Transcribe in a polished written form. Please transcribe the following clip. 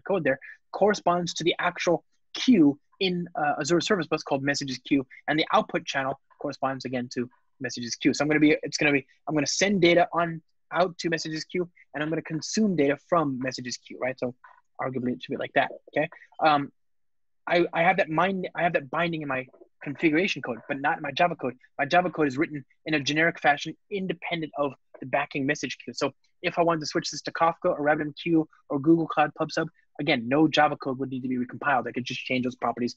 code there corresponds to the actual queue in Azure Service Bus called messages queue, and the output channel corresponds again to messages queue. So I'm going to send data out to messages queue, and I'm going to consume data from messages queue, right? So arguably it should be like that, okay? I have that binding in my configuration code, but not in my Java code. My Java code is written in a generic fashion, independent of the backing message queue. So if I wanted to switch this to Kafka or RabbitMQ or Google Cloud PubSub, again, no Java code would need to be recompiled. I could just change those properties